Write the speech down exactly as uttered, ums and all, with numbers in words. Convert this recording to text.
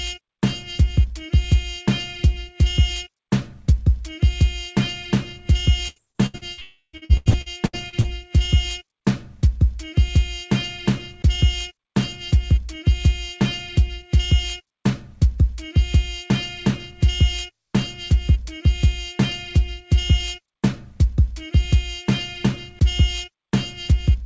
(no speech)